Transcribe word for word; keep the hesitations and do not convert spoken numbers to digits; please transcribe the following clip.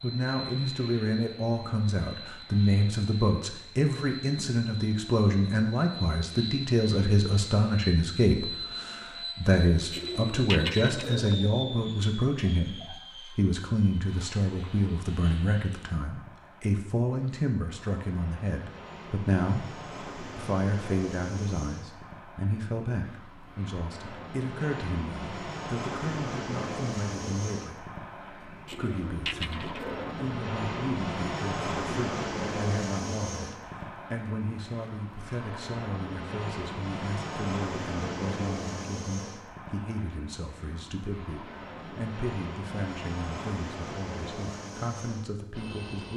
But now, in his delirium, it all comes out. The names of the boats, every incident of the explosion, and likewise the details of his astonishing escape. That is, up to where, just as a yawl boat was approaching him, he was clinging to the starboard wheel of the burning wreck at the time. A falling timber struck him on the head, but now, the fire faded out of his eyes, and he fell back, exhausted. It occurred to him now that the colonel had not invited him lately. Could he be offended? He would not really be good for the fruit, and had not wanted it. And when he saw the pathetic sorrow in their faces when he asked for more and there was no one to give him, he hated himself for his stupidity, and pitied the famishing young things with all his heart. Confidence of the people whose